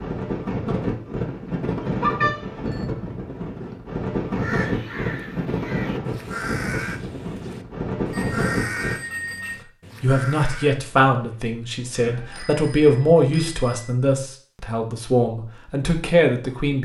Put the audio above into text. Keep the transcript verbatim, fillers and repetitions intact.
"You have not yet found a thing," she said, "that will be of more use to us than this," to help the swarm, and took care that the queen